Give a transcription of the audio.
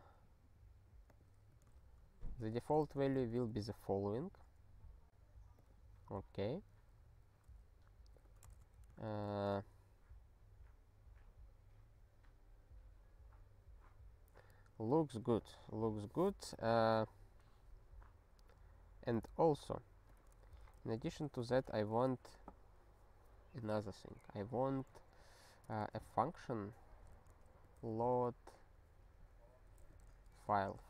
The default value will be the following. Okay. Looks good. And also, in addition to that, I want another thing. I want a function load file